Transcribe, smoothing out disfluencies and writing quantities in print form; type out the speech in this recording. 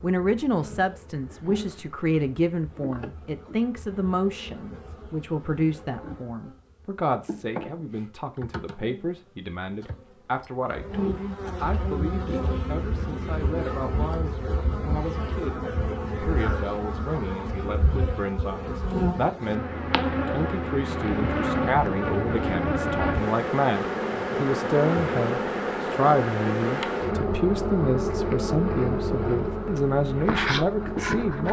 When original substance wishes to create a given form, it thinks of the motions which will produce that form. For God's sake, have you been talking to the papers? He demanded. After what I told you, I've believed it ever since I read about Farnsworth when I was a kid. The period bell was ringing as he left with grins on his face. That meant 23 students were scattering over the campus, talking like mad. He was staring ahead, striving to pierce the mists for some glimpse of what his imagination never conceived.